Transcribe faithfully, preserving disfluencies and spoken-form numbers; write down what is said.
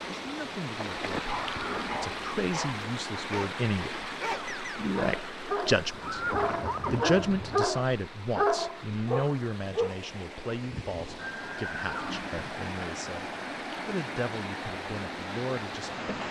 Nothing to do with willpower. It's a crazy, useless word anyway. Right. Judgment. The judgment to decide at once when you know your imagination will play you false, give half a chair, when really said. What a devil you could have been if the Lord had just